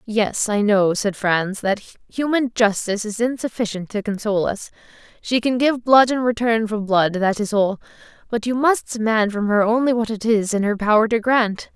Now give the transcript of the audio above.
"Yes, I know," said Franz, "that human justice is insufficient to console us. She can give blood in return for blood, that is all. But you must demand from her only what it is in her power to grant.